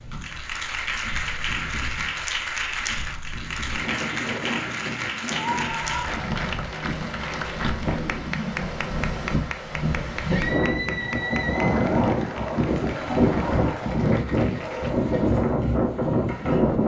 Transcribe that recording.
(no speech)